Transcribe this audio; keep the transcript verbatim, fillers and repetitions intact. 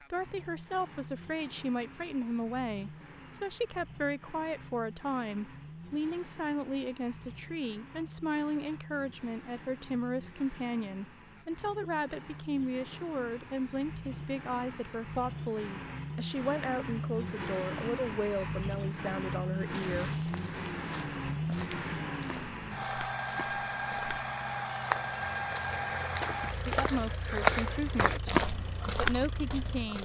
Dorothy herself was afraid she might frighten him away, so she kept very quiet for a time, leaning silently against a tree and smiling encouragement at her timorous companion, until the rabbit became reassured and blinked his big eyes at her thoughtfully. As she went out and closed the door, a little wail from Nellie sounded on her ear. The utmost for its improvement, but no piggy came.